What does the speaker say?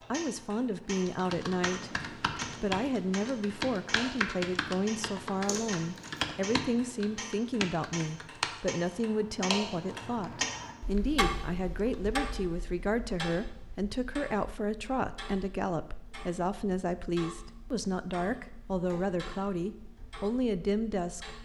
I was fond of being out at night, but I had never before contemplated going so far alone. Everything seemed thinking about me, but nothing would tell me what it thought. Indeed, I had great liberty with regard to her, and took her out for a trot and a gallop as often as I pleased. It was not dark, although rather cloudy, only a dim dusk,